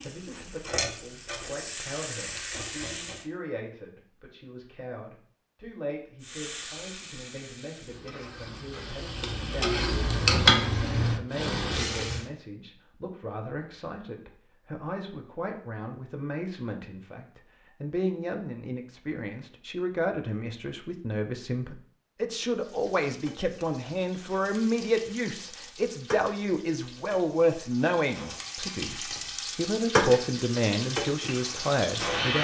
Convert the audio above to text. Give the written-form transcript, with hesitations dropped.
Have you looked at the couple? Blake cowed her. She was infuriated, but she was cowed. Too late, he said, unless you can invent a method of getting some sort of punishment. The maid who got the message looked rather excited. Her eyes were quite round with amazement, in fact, and being young and inexperienced, she regarded her mistress with nervous sympathy. It should always be kept on hand for immediate use. Its value is well worth knowing. Pity. He let her talk and demand until she was tired, without